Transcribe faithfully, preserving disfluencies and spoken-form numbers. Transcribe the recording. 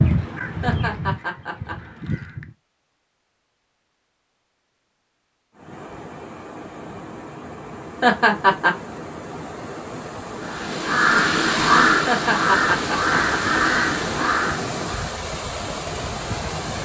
(no speech)